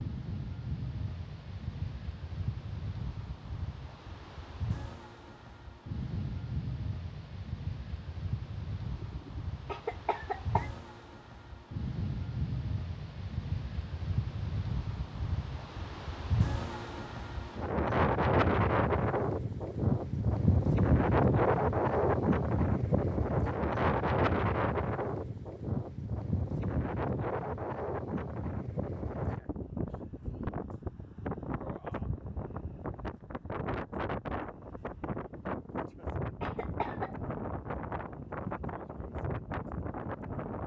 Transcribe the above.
(no speech)